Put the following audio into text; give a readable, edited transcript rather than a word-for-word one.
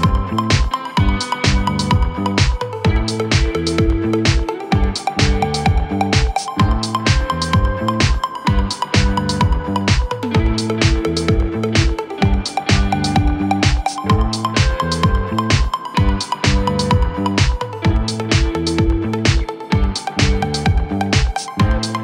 (no speech)